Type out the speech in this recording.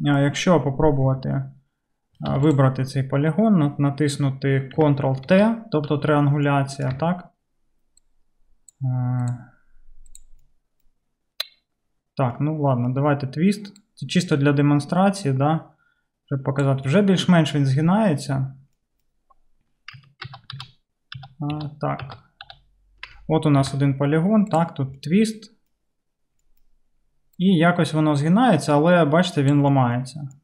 Якщо попробувати вибрати цей полігон, натиснути Ctrl-T, тобто триангуляція, так? Так, ну ладно, давайте твіст. Це чисто для демонстрації, да? Щоб показати. Вже більш-менш він згинається. Так. От у нас один полігон, так, тут твіст. І якось воно згинається, але, бачите, він ламається.